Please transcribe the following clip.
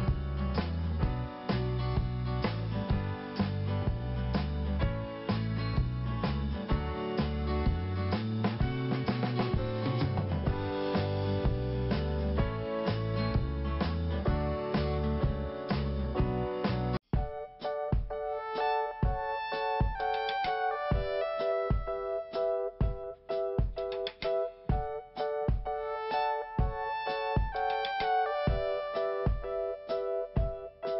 (no speech)